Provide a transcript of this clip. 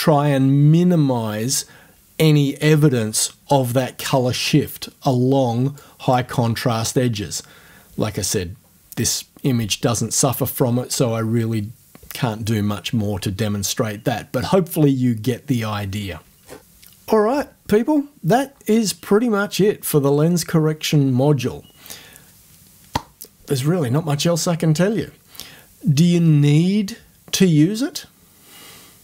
try and minimize any evidence of that color shift along high contrast edges. Like I said, this image doesn't suffer from it, so I really can't do much more to demonstrate that, but hopefully you get the idea. All right, people, that is pretty much it for the lens correction module. There's really not much else I can tell you. Do you need to use it?